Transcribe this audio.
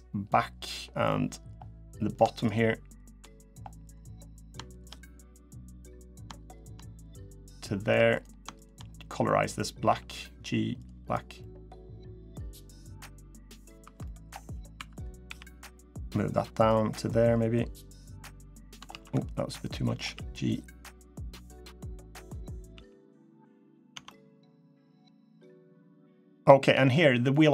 back and the bottom here to there. Colorize this black, G black. Move that down to there maybe. Oh, that was a bit too much, G. Okay, and here the wheel